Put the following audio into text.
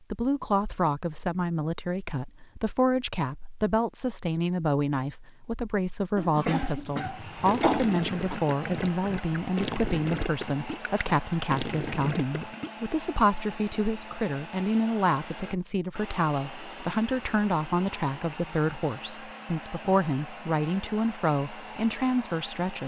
the blue cloth frock of semi-military cut, the forage cap, the belt sustaining the Bowie knife, with a brace of revolving pistols, all have been mentioned before as enveloping and equipping the person of Captain Cassius Calhoun. With this apostrophe to his critter ending in a laugh at the conceit of her tallow, the hunter turned off on the track of the third horse, since before him, riding to and fro, in transverse stretches,